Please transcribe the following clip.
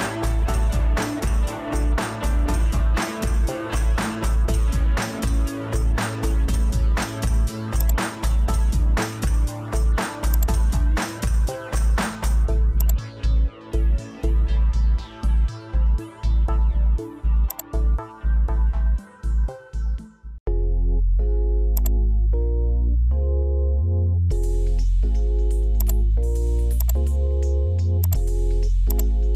(no speech)